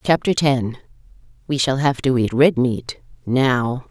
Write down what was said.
Chapter 10. We shall have to eat red meat now.